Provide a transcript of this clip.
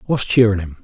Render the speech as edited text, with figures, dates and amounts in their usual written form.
What's cheering him?